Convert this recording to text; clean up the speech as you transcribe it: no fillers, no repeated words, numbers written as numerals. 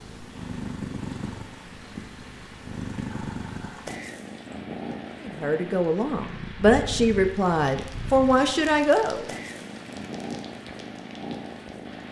Her to go along. But she replied, "For why should I go?